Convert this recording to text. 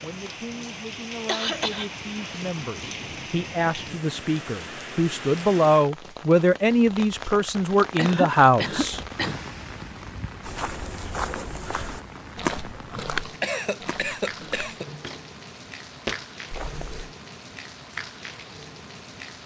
When the king was making a rise for the accused members, he asked the speaker, who stood below, whether any of these persons were in the house.